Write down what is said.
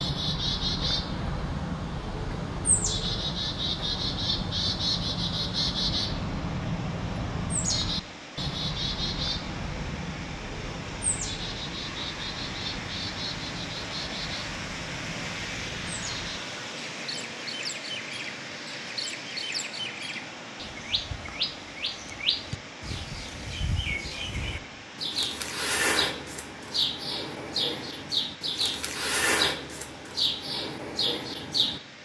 (no speech)